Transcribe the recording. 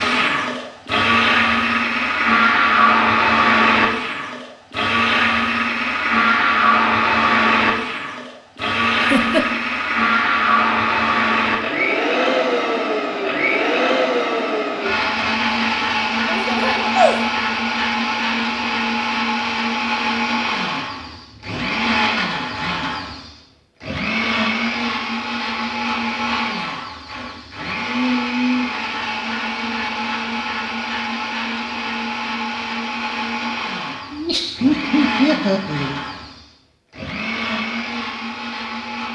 (no speech)